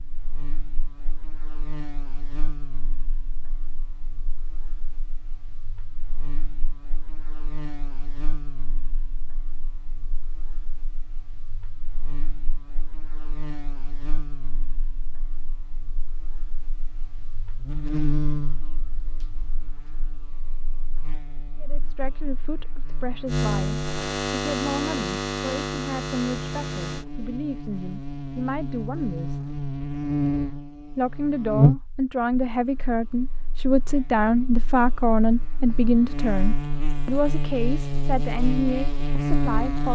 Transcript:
Extracted the foot of the precious lion. He had more money, for if he had some rich doctor who believed in him, he might do wonders. Locking the door and drawing the heavy curtain, she would sit down in the far corner and begin to turn. It was a case, said the engineer, of supply